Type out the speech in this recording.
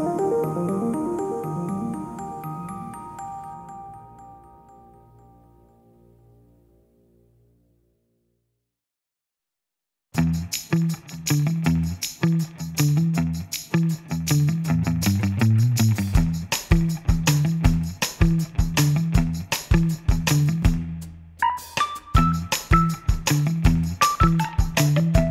(no speech)